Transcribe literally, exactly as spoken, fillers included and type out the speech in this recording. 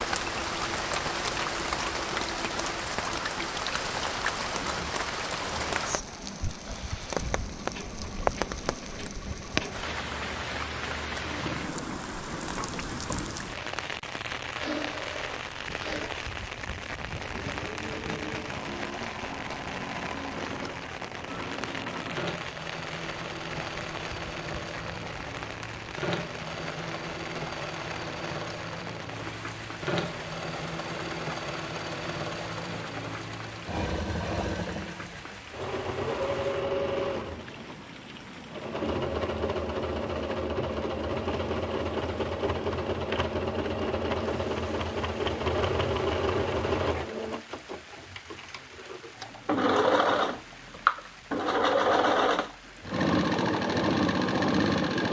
(no speech)